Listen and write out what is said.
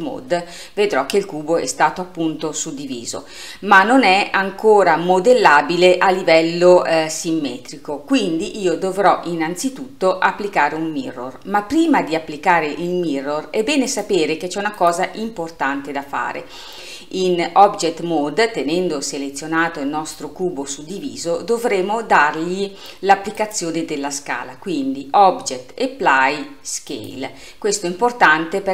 mod vedrò che il cubo è stato appunto suddiviso, ma non è ancora modellabile a livello simmetrico, quindi io dovrò innanzitutto applicare un mirror. Ma prima di applicare il mirror è bene sapere che c'è una cosa importante da fare. In Object Mode, tenendo selezionato il nostro cubo suddiviso, dovremo dargli l'applicazione della scala, quindi Object Apply Scale. Questo è importante